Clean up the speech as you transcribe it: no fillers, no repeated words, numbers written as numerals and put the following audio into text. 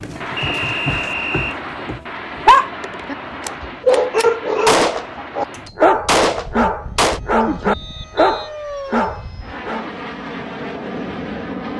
(no speech)